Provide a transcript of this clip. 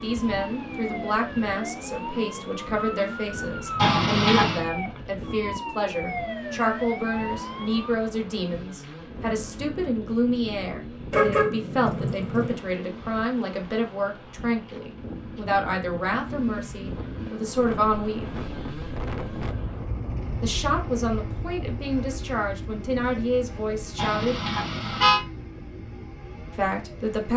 These men, through the black masks of paste which covered their faces, and made of them, at Fear's pleasure, charcoal burners, negroes, or demons, had a stupid and gloomy air, and it would be felt that they perpetrated a crime like a bit of work tranquilly, without either wrath or mercy, with a sort of ennui. The shot was on the point of being discharged when Thénardier's voice shouted, in fact, that the